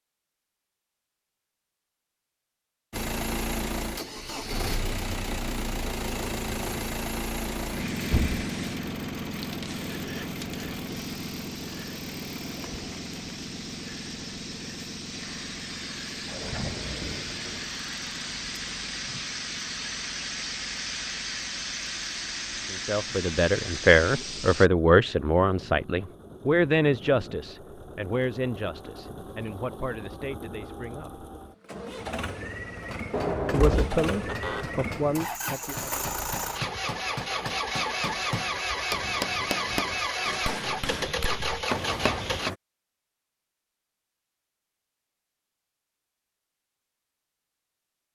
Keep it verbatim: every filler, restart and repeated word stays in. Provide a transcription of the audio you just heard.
For the better and fairer, or for the worse and more unsightly. Where then is justice? And where's injustice? And in what part of the state did they spring up? It was a fellow of one happy.